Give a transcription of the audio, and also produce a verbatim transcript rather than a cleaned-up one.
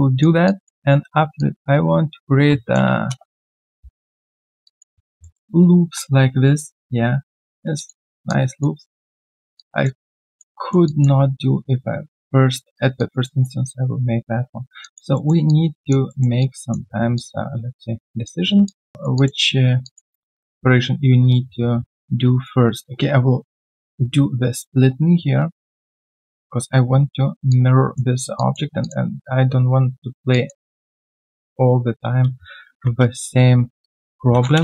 will do that. And after that, I want to create uh, loops like this. Yeah, yes, nice loops. I could not do if I first at the first instance I will make that one. So we need to make sometimes uh, let's say decision which uh, operation you need to do first. Okay, I will do the splitting here because I want to mirror this object, and, and I don't want to play all the time the same problem.